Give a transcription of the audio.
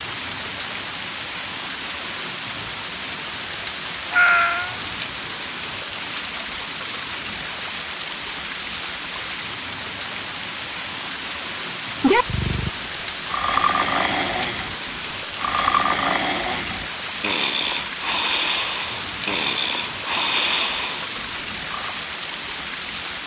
(no speech)